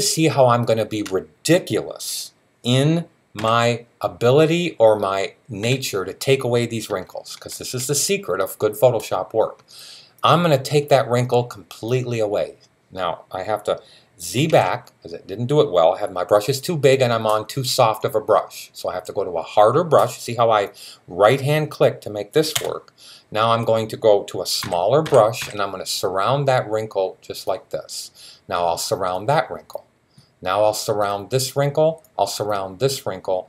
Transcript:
See how I'm going to be ridiculous in my ability or my nature to take away these wrinkles, because this is the secret of good Photoshop work. I'm going to take that wrinkle completely away. Now, I have to Z back, because it didn't do it well. I have my brush is too big and I'm on too soft of a brush. So I have to go to a harder brush. See how I right-hand click to make this work? Now I'm going to go to a smaller brush and I'm going to surround that wrinkle just like this. Now I'll surround that wrinkle. Now I'll surround this wrinkle, I'll surround this wrinkle,